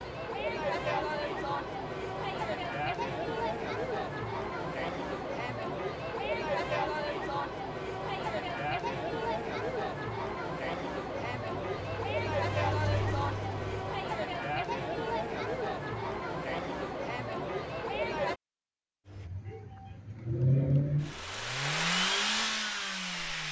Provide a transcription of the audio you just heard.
(no speech)